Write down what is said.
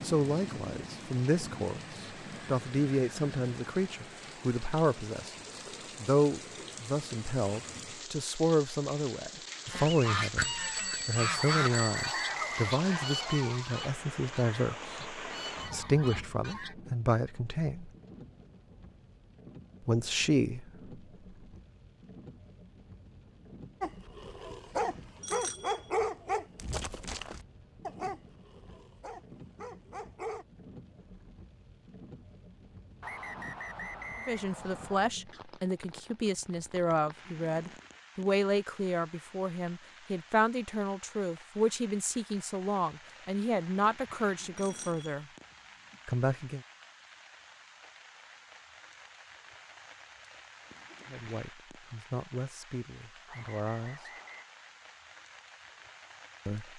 So likewise, from this course doth deviate sometimes the creature, who the power possesses, though thus impelled, to swerve some other way. The following heaven, that has so many eyes, divides this being by essences diverse, distinguished from it, and by it contained. Whence she, vision for the flesh and the concupiscence thereof, he read. The way lay clear before him. He had found the eternal truth, for which he had been seeking so long, and he had not the courage to go further. Come back again. Red white comes not less speedily into our eyes.